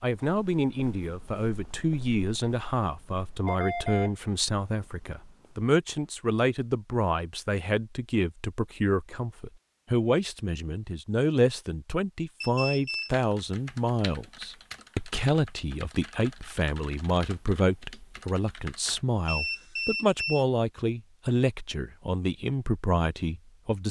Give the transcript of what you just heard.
I have now been in India for over 2 years and a half after my return from South Africa. The merchants related the bribes they had to give to procure comfort. Her waist measurement is no less than 25,000 miles. The cality of the ape family might have provoked a reluctant smile, but much more likely a lecture on the impropriety of